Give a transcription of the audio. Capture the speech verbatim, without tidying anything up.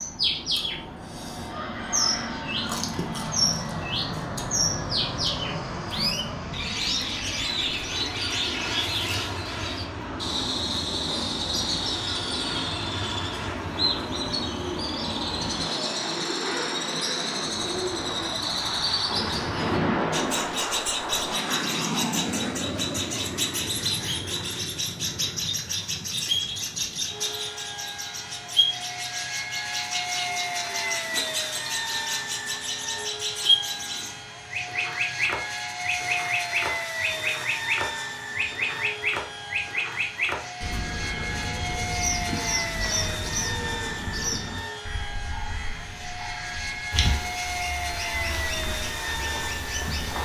(no speech)